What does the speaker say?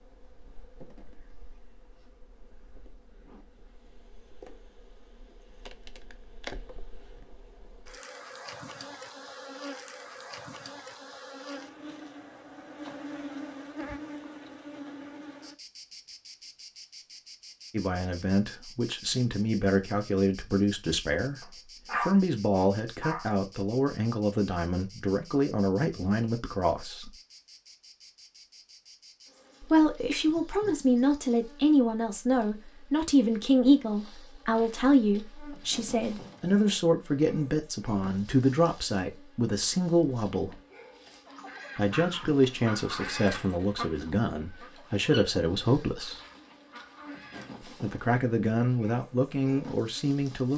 By an event which seemed to me better calculated to produce despair. Firmby's ball had cut out the lower angle of the diamond directly on a right line with the cross. Well, if you will promise me not to let anyone else know, not even King Eagle, I will tell you, she said. Another sort for getting bets upon to the drop site with a single wobble. I judged Billy's chance of success from the looks of his gun. I should have said it was hopeless. At the crack of the gun, without looking or seeming to look